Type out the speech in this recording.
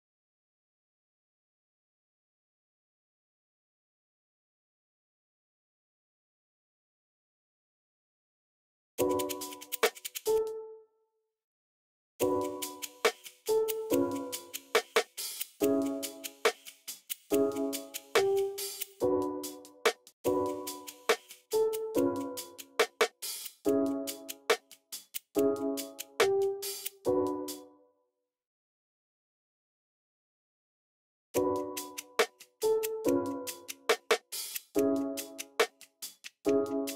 (no speech)